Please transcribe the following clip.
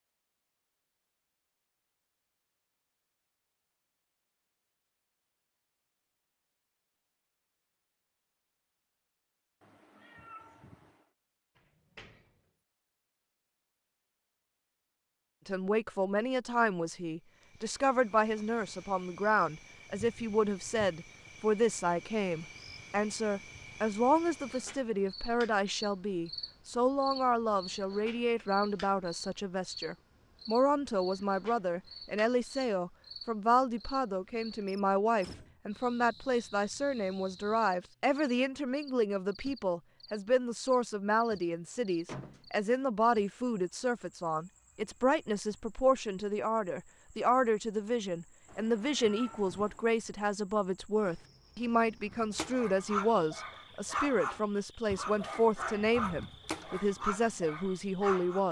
And wakeful many a time was he, discovered by his nurse upon the ground, as if he would have said, "For this I came." Answer, "As long as the festivity of paradise shall be, so long our love shall radiate round about us such a vesture. Moronto was my brother, and Eliseo, from Val di Pardo came to me my wife, and from that place thy surname was derived. Ever the intermingling of the people has been the source of malady in cities, as in the body food it surfeits on. Its brightness is proportioned to the ardor to the vision, and the vision equals what grace it has above its worth. He might be construed as he was. A spirit from this place went forth to name him, with his possessive whose he wholly was.